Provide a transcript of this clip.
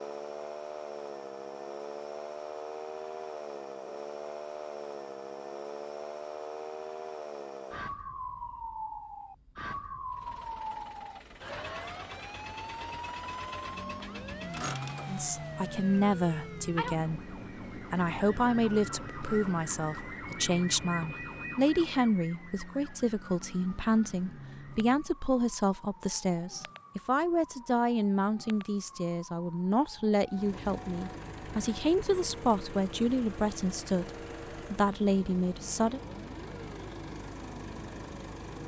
I can never do again, and I hope I may live to prove myself a changed man. Lady Henry, with great difficulty and panting, began to pull herself up the stairs. If I were to die in mounting these stairs, I would not let you help me. As he came to the spot where Julie Le Breton stood, that lady made a sudden